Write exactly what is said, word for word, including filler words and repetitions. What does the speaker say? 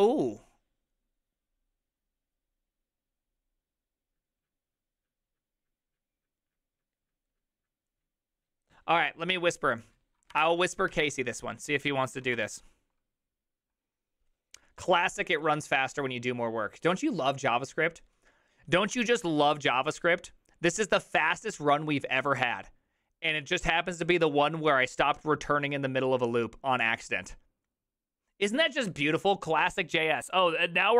Oh. All right, let me whisper him. I'll whisper Casey this one. See if he wants to do this. Classic, it runs faster when you do more work. Don't you love JavaScript? Don't you just love JavaScript? This is the fastest run we've ever had. And it just happens to be the one where I stopped returning in the middle of a loop on accident. Isn't that just beautiful? Classic J S. Oh, now we're